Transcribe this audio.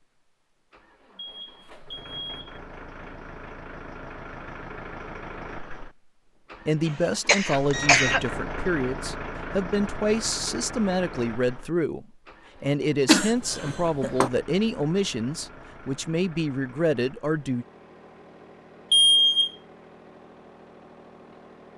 And the best anthologies of different periods have been twice systematically read through, and it is hence improbable that any omissions, which may be regretted, are due